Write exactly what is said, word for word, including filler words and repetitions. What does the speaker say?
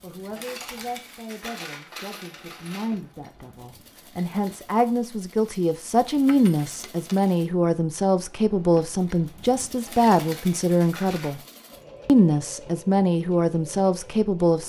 For whoever is possessed by a devil judges with the mind of that devil, and hence Agnes was guilty of such a meanness as many who are themselves capable of something just as bad will consider incredible. Meanness as many who are themselves capable of